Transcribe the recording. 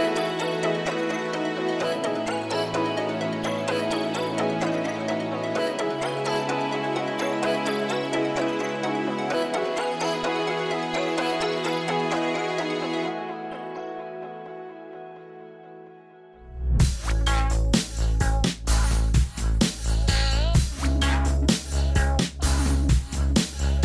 (no speech)